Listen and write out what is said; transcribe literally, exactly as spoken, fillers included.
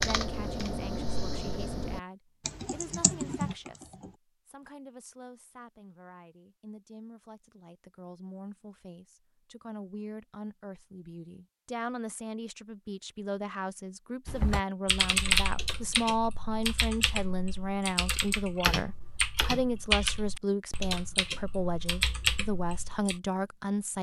Then, catching his anxious look, she hastened to add, "It is nothing infectious. Some kind of a slow sapping variety." In the dim reflected light, the girl's mournful face took on a weird, unearthly beauty. Down on the sandy strip of beach below the houses, groups of men were lounging about. The small, pine-fringed headlands ran out into the water, cutting its lustrous blue expanse like purple wedges. To the west hung a dark, unsightly